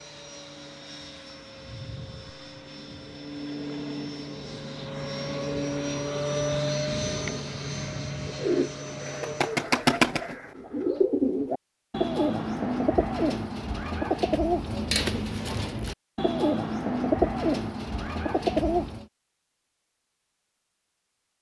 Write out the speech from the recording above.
(no speech)